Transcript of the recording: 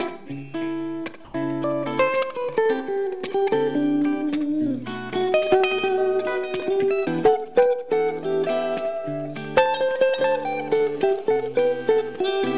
(no speech)